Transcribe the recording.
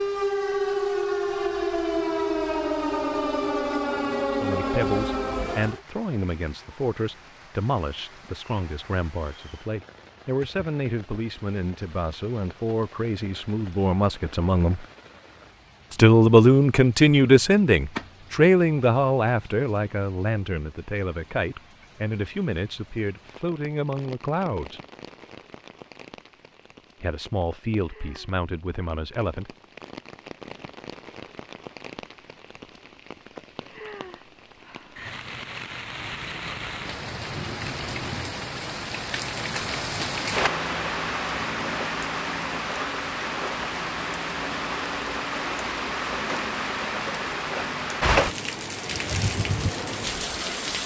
So many pebbles, and throwing them against the fortress, demolished the strongest ramparts of the place. There were 7 native policemen in Tibasu, and 4 crazy smoothbore muskets among them. Still the balloon continued ascending, trailing the hull after like a lantern at the tail of a kite, and in a few minutes appeared floating among the clouds. He had a small field piece mounted with him on his elephant.